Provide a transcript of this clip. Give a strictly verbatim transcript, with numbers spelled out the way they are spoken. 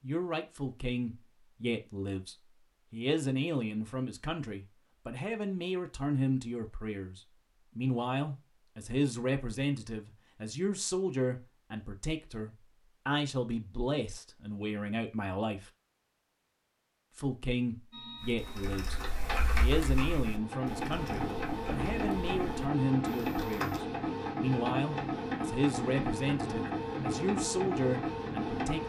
Your rightful king yet lives. He is an alien from his country, but heaven may return him to your prayers. Meanwhile, as his representative, as your soldier and protector, I shall be blessed in wearing out my life. Full king yet lives. He is an alien from his country, but heaven may return him to your prayers. Meanwhile, as his representative, as your soldier and protector,